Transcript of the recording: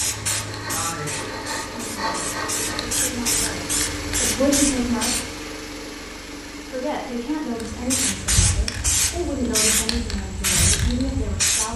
Wouldn't they not forget? They can't notice anything. They wouldn't notice anything on today, even if they were